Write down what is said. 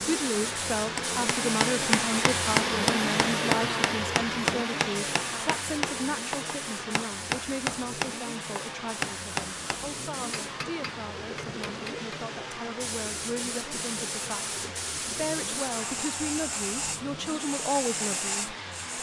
Goodley felt, after the mother of contemporary Carter and men whose lives had been spent in servitude, that sense of natural fitness in life which made his master's downfall a tragedy for him. "Oh, father, dear father," said Margaret, who thought that terrible words really represented the fact. "Bear it well, because we love you. Your children will always love you."